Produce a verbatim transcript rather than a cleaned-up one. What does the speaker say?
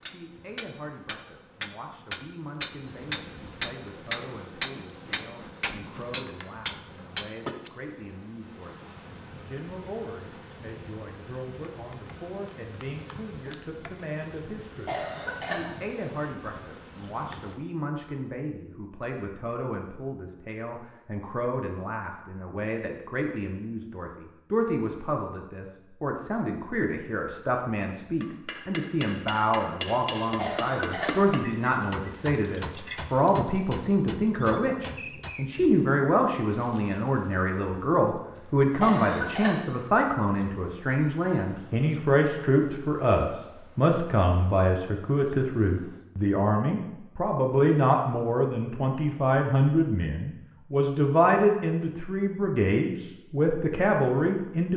She ate a hearty breakfast and watched a wee munchkin penguin who played with Toto and pulled his tail and crowed and laughed in a way that greatly amused Dorothy. General Lord had joined Grover on the fort, and Dink Junior took command of his troop. She ate a hearty breakfast and watched a wee munchkin baby who played with Toto and pulled his tail and crowed and laughed in a way that greatly amused Dorothy. Dorothy was puzzled at this, for it sounded queer to hear a stuffed man speak, and to see him bow and walk along beside her. Dorothy did not know what to say to this, for all the people seemed to think her a witch, and she knew very well she was only an ordinary little girl who had come by the chance of a cyclone into a strange land. Any fresh troops for us must come by a circuitous route. The army, probably not more than twenty-five hundred men, was divided into three brigades, with the cavalry in